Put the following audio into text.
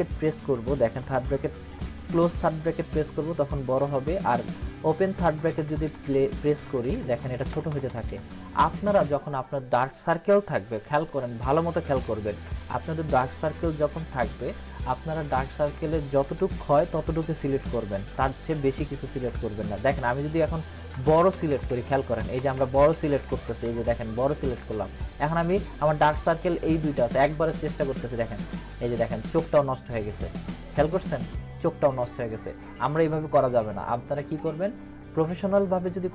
Press করব, দেখেন third bracket close third bracket press করব তখন বড় হবে, আর ওপেন থার্ড ব্র্যাকেট যদি প্রেস করি দেখেন এটা ছোট হতে থাকে। আপনারা যখন আপনার ডার্ক সার্কেল থাকবে, খেয়াল করেন, ভালো মতো খেয়াল করবেন, আপনাদের ডার্ক সার্কেল যখন থাকবে আপনারা ডার্ক সার্কেলের যতটুকু হয় ততটুকু সিলেক্ট করবেন, তার চেয়ে বেশি কিছু সিলেক্ট করবেন না। দেখেন আমি যদি এখন বড় সিলেক্ট করি, খেয়াল করেন এই যে আমরা বড় সিলেক্ট করতেছি, এই যে দেখেন বড় সিলেক্ট করলাম, এখন আমি আমার ডার্ক সার্কেল এই দুইটা আছে একবারের চেষ্টা করতেছি, দেখেন এই যে দেখেন চোখটাও নষ্ট হয়ে গেছে, খেয়াল করছেন চোখটাও নষ্ট হয়ে গেছে। আমরা এইভাবে করা যাবে না। আপনারা কি করবেন, প্রফেশনাল ভাবে যদি